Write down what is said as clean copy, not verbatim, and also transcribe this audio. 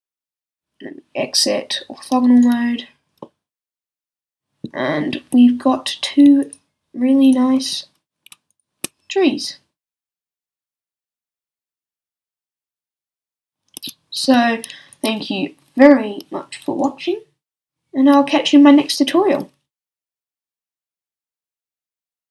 Then exit orthogonal mode. And we've got 2 really nice trees. So, thank you very much for watching, and I'll catch you in my next tutorial.